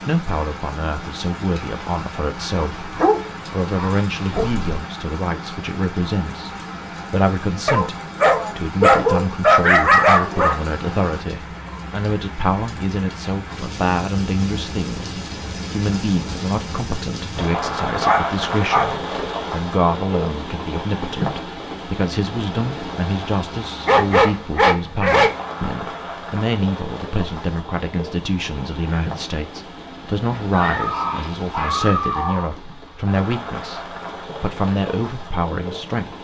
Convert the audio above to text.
No power upon earth is so worthy of honour for itself, or of reverential obedience to the rights which it represents, that I would consent to admit its uncontrolled and unpredominant authority. Unlimited power is in itself a bad and dangerous thing. Human beings are not competent to exercise it with discretion, and God alone can be omnipotent, because his wisdom and his justice are always equal to his power. The main evil of the present democratic institutions of the United States does not rise, as is often asserted in Europe, from their weakness, but from their overpowering strength.